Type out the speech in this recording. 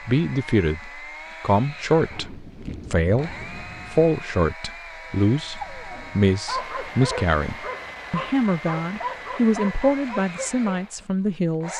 Be defeated. Come short. Fail. Fall short. Lose. Miss. Miscarry. A hammer god who was imported by the Semites from the hills